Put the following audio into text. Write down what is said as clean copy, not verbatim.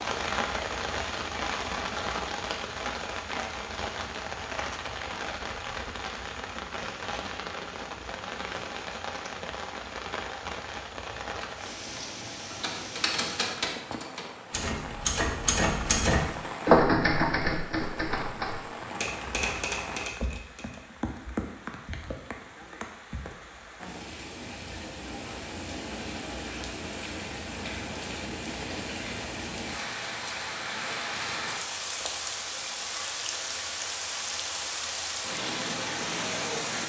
(no speech)